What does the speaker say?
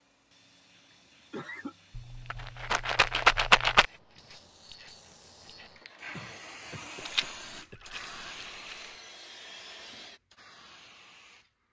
(no speech)